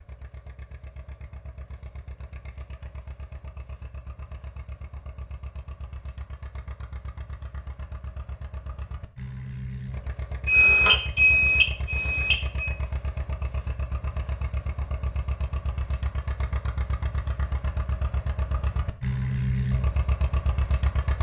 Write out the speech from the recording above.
(no speech)